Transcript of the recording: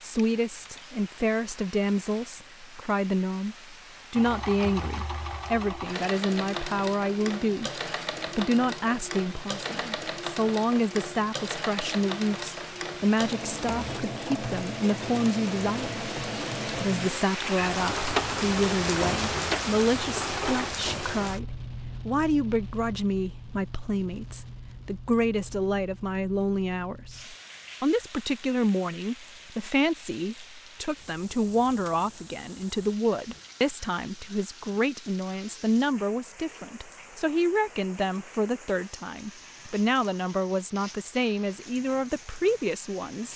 "Sweetest and fairest of damsels," cried the gnome, "do not be angry. Everything that is in my power I will do, but do not ask the impossible. So long as the sap is fresh in the roots, the magic staff could keep them in the forms you desire. But as the sap dried up, they withered away." "Malicious slut," she cried, "why do you begrudge me my playmates, the greatest delight of my lonely hours?" On this particular morning, the fancy took them to wander off again into the wood. This time, to his great annoyance, the number was different, so he reckoned them for the third time. But now the number was not the same as either of the previous ones.